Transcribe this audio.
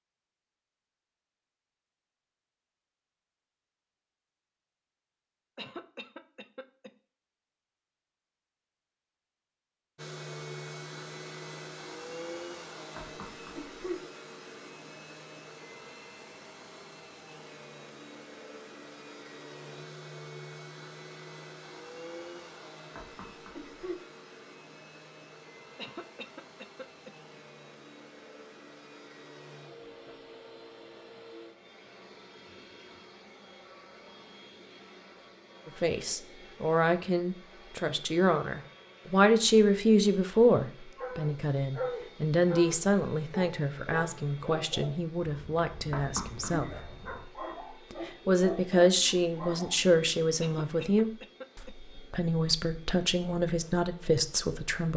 Her face, or I can trust to your honour." "Why did she refuse you before?" Penny cut in, and Dundee silently thanked her for asking the question he would have liked to ask himself. "Was it because she wasn't sure she was in love with you?" Penny whispered, touching one of his knotted fists with a trembling hand.